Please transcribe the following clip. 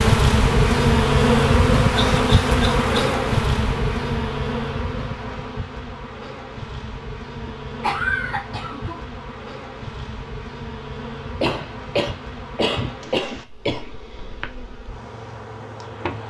(no speech)